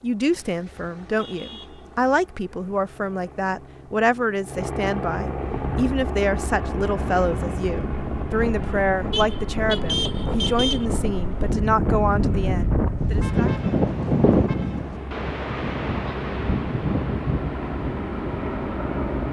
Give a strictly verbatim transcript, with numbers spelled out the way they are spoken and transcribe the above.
You do stand firm, don't you? I like people who are firm like that, whatever it is they stand by, even if they are such little fellows as you. During the prayer, like the cherubim, he joined in the singing, but did not go on to the end. The distraction.